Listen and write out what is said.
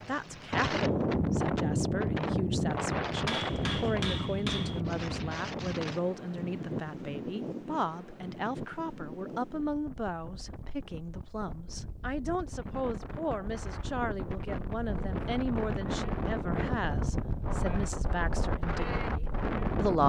"That's capital," said Jasper in huge satisfaction, pouring the coins into the mother's lap where they rolled underneath the fat baby. Bob and Alf Cropper were up among the boughs, picking the plums. "I don't suppose poor Mrs. Charlie will get one of them any more than she ever has," said Mrs. Baxter indignantly.